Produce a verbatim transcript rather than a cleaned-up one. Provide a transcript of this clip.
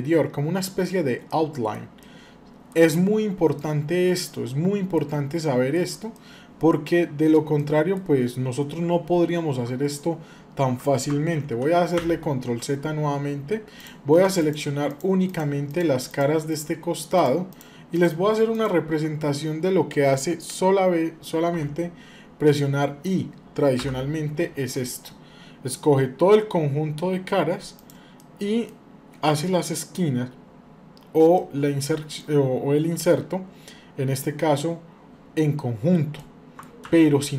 como una especie de outline. Es muy importante esto, es muy importante saber esto, porque de lo contrario pues nosotros no podríamos hacer esto tan fácilmente. Voy a hacerle control Z nuevamente, voy a seleccionar únicamente las caras de este costado y les voy a hacer una representación de lo que hace sola vez, solamente presionar I. Tradicionalmente es esto, escoge todo el conjunto de caras y hace las esquinas o, la insert o, o el inserto, en este caso en conjunto, pero sin